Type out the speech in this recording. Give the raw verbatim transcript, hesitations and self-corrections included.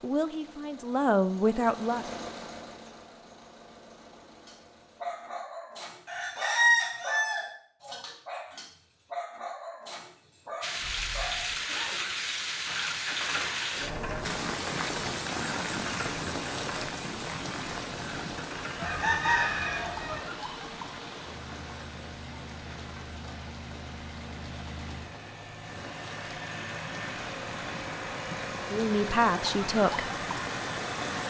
Will he find love without luck? Gloomy path she took.